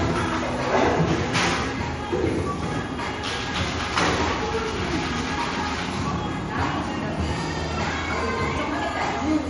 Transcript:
(no speech)